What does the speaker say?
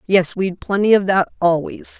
Yes, we eat plenty of that always.